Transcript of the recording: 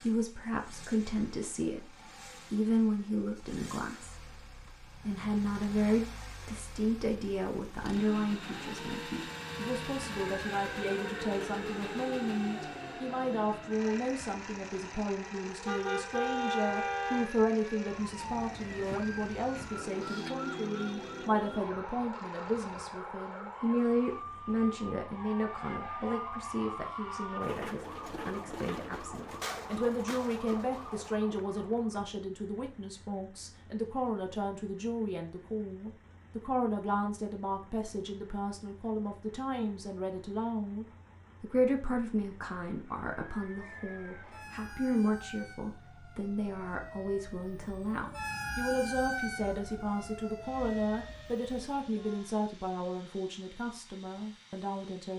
He was perhaps content to see it, even when he looked in the glass, and had not a very distinct idea what the underlying features might be. It was possible that he might be able to tell something of moment. He might, after all, know something of this apparently mysterious stranger, who, for anything that Mrs. Party or anybody else could say to the contrary, might have had an appointment or business with him. He merely mentioned it and made no comment, but Blake perceived that he was annoyed at his unexplained absence. And when the jury came back, the stranger was at once ushered into the witness box, and the coroner turned to the jury and the court. The coroner glanced at a marked passage in the personal column of the Times and read it aloud. The greater part of mankind are, upon the whole, happier and more cheerful than they are always willing to allow. You will observe, he said as he passed it to the coroner, that it has certainly been inserted by our unfortunate customer, and out and